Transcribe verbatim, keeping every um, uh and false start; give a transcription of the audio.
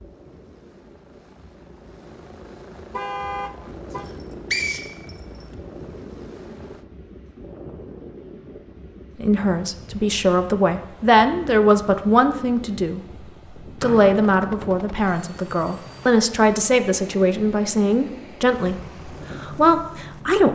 in hers, to be sure of the way. Then there was but one thing to do, to lay the matter before the parents of the girl. Linus tried to save the situation by saying, gently, "Well, I don't